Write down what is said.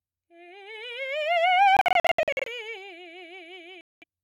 (no speech)